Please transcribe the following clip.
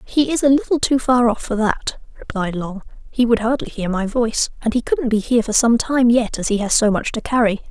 "He is a little too far off for that," replied Long. "He would hardly hear my voice, and he couldn't be here for some time yet as he has so much to carry.